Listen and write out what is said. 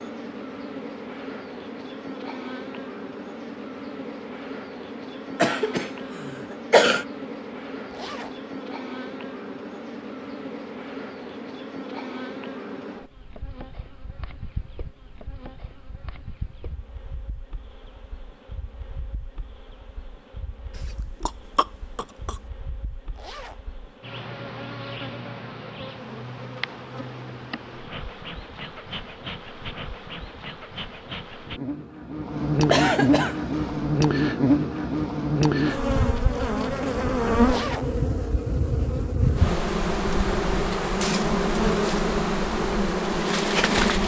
(no speech)